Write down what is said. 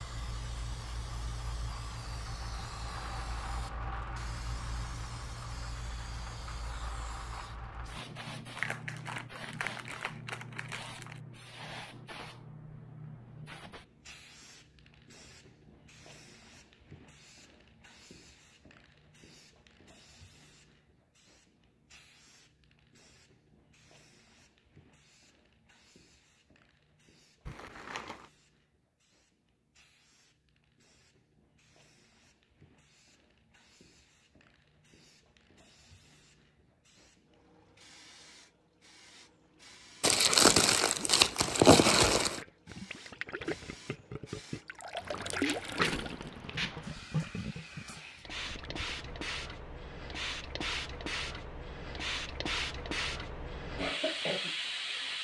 (no speech)